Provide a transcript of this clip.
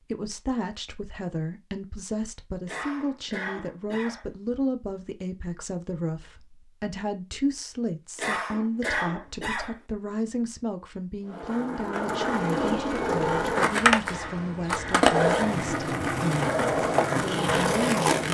It was thatched with heather and possessed but a single chimney that rose but little above the apex of the roof, and had 2 slits set on the top to protect the rising smoke from being blown down the chimney into the cottage where the wind was from the west or from the east.